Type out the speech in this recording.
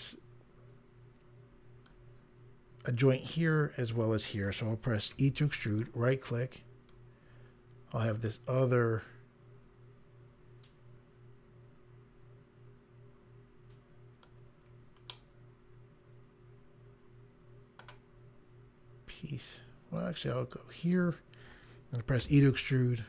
a joint here as well as here. So I'll press E to extrude, right click. I'll have this other piece. Well, actually I'll go here and press E to extrude.